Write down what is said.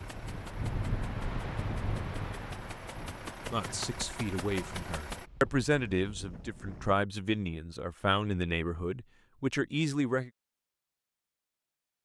Not 6 feet away from her. Representatives of different tribes of Indians are found in the neighborhood, which are easily recognized.